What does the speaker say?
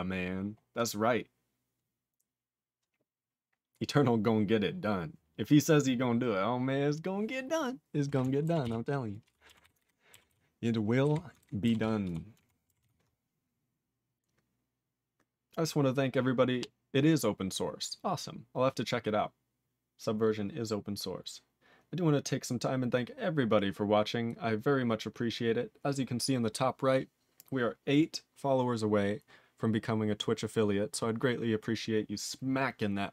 man. That's right. Eternal gonna get it done. If he says he gonna do it, oh man, it's gonna get done. It's gonna get done, I'm telling you. It will be done. I just want to thank everybody. It is open source. Awesome. I'll have to check it out. Subversion is open source. I do want to take some time and thank everybody for watching. I very much appreciate it. As you can see in the top right, we are 8 followers away from becoming a Twitch affiliate, so I'd greatly appreciate you smacking that